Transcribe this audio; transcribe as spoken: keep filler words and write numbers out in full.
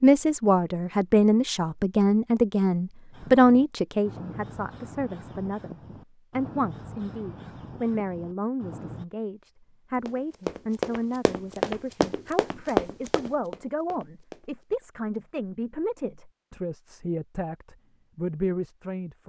Missus Warder had been in the shop again and again, but on each occasion had sought the service of another, and once, indeed, when Mary alone was disengaged, had waited until another was at liberty. How, pray, is the world to go on, if this kind of thing be permitted? Interests he attacked would be restrained from